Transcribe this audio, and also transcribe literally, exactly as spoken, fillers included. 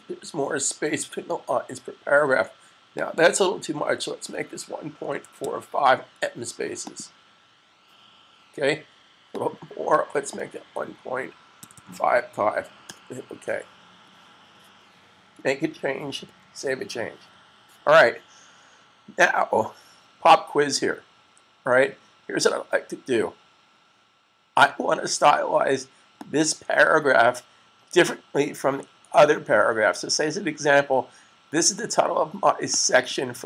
There's more space between the lines per paragraph. Now, that's a little too much, so let's make this one point four five M spaces. Okay, a little more, let's make that one point five five. Hit OK. Make a change, save a change. All right, now, pop quiz here. All right, here's what I'd like to do. I want to stylize this paragraph differently from the other paragraphs. So say as an example, this is the title of my section for